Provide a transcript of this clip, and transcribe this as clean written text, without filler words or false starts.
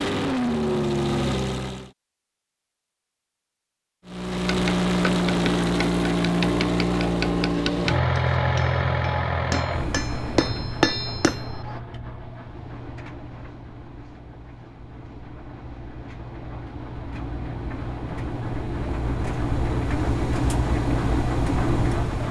(no speech)